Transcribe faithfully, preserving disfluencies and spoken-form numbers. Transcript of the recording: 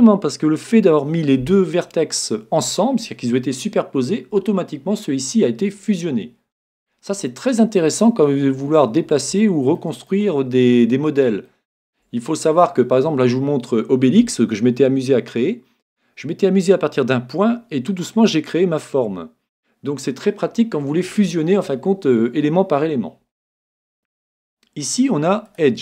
Parce que le fait d'avoir mis les deux vertex ensemble, c'est-à-dire qu'ils ont été superposés, automatiquement celui-ci a été fusionné. Ça c'est très intéressant quand vous allez vouloir déplacer ou reconstruire des, des modèles. Il faut savoir que par exemple, là je vous montre Obélix, que je m'étais amusé à créer. Je m'étais amusé à partir d'un point et tout doucement j'ai créé ma forme. Donc c'est très pratique quand vous voulez fusionner en fin de compte euh, élément par élément. Ici on a Edge.